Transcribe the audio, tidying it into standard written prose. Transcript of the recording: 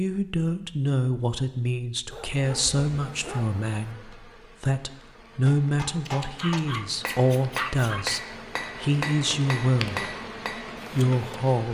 You don't know what it means to care so much for a man that no matter what he is or does, he is your world, your whole